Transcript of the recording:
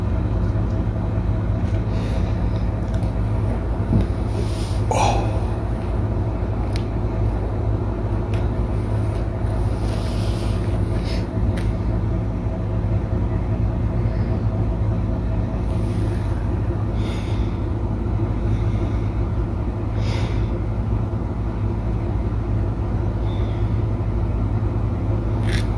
(no speech)